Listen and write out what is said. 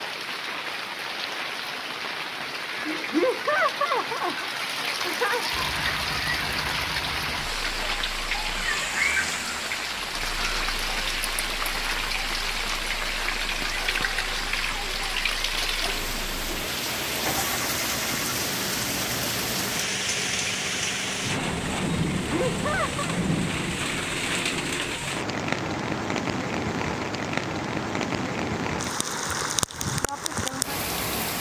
(no speech)